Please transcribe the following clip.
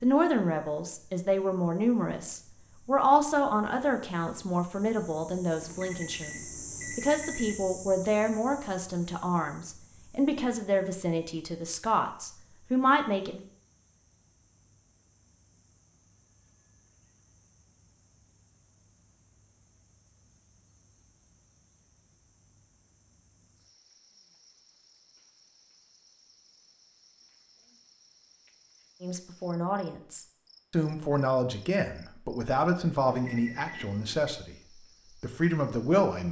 The Northern rebels, as they were more numerous, were also on other accounts more formidable than those of Lincolnshire, because the people were there more accustomed to arms, and because of their vicinity to the Scots, who might make before an audience. Assume foreknowledge again, but without its involving any actual necessity. The freedom of the will, I